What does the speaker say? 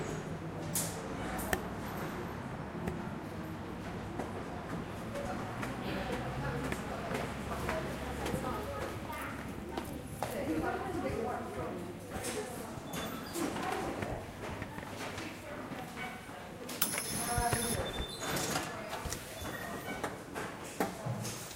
(no speech)